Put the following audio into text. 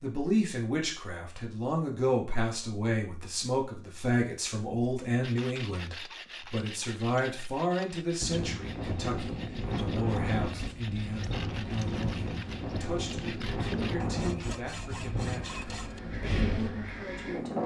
The belief in witchcraft had long ago passed away with the smoke of the faggots from Old and New England, but it survived far into this century in Kentucky and the lower halves of Indiana and Illinois, touched with a peculiar tinge of African magic.